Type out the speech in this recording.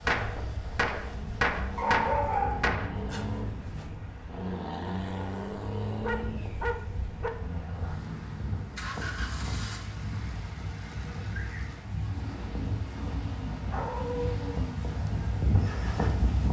(no speech)